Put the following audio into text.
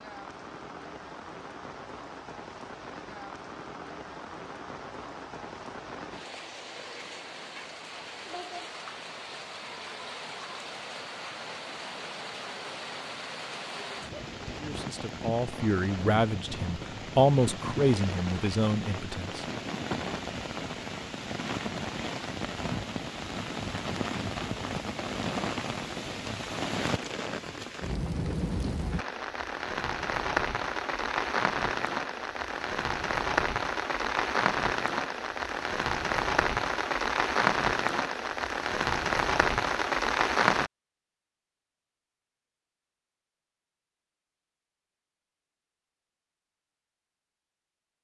Fiercest of all fury ravaged him, almost crazing him with his own impotence.